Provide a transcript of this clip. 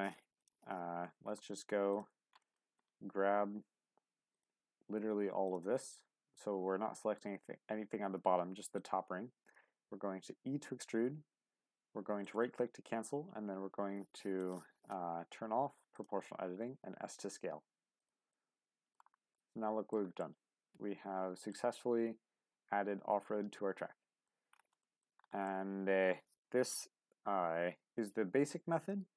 let's just go grab literally all of this. So we're not selecting anything on the bottom, just the top ring. We're going to E to extrude. We're going to right click to cancel, and then we're going to turn off proportional editing and S to scale. So now look what we've done. We have successfully added off-road to our track. And this is the basic method.